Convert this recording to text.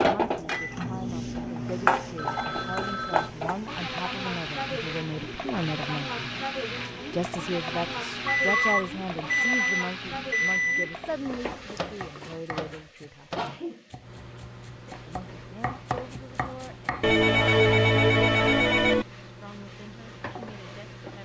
Monkeys would climb up to the biggest tree and pile themselves one on top of another until they made a pyramid of monkeys. Just as he was about to stretch out his hand and seize the monkey, the monkey gave a sudden leap to the tree and hurried away to the treetop. The monkey danced over to the door and strong within her, she made a desperate effort